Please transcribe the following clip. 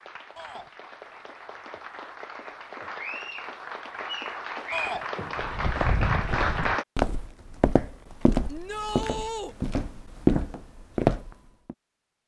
(no speech)